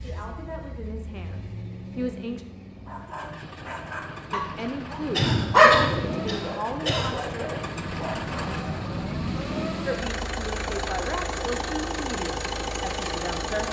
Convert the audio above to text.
The alphabet was in his hand. He was anxious with any clue that listened to the appalling posture of certain to communicate by rap or through the medium. That's Mr. Downs, sir.